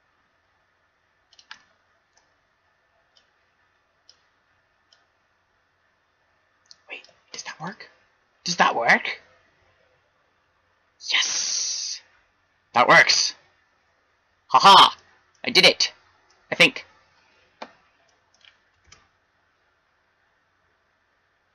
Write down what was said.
Wait, does that work? Does that work? Yes! That works! Haha! I did it! I think.